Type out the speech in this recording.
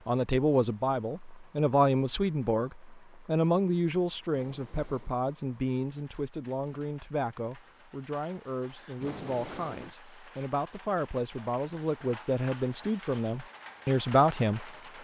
On the table was a Bible and a volume of Swedenborg, and among the usual strings of pepper pods and beans and twisted long green tobacco were drying herbs and roots of all kinds, and about the fireplace were bottles of liquids that had been stewed from them. Here's about him.